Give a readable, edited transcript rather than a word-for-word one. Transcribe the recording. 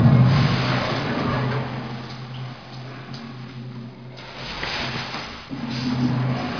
(no speech)